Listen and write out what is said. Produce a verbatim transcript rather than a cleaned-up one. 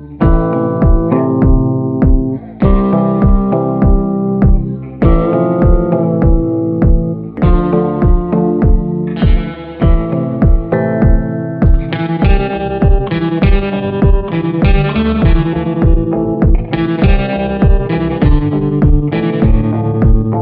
(no speech)